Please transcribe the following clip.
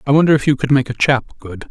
I wonder if you could make a chap good.